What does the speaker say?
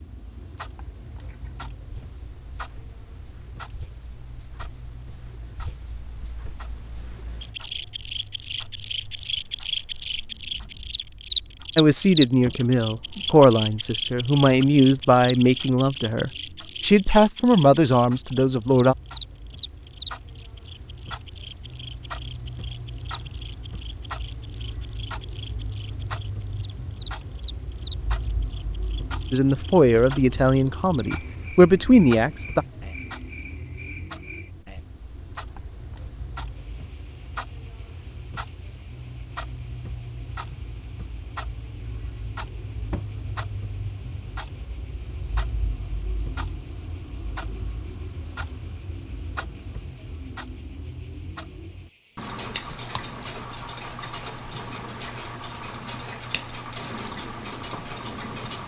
I was seated near Camille, Coraline's sister, whom I amused by making love to her. She had passed from her mother's arms to those of Lord in the foyer of the Italian comedy, where between the acts,